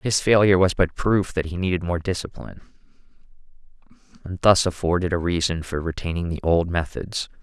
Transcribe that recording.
His failure was but proof that he needed more discipline, and thus afforded a reason for retaining the old methods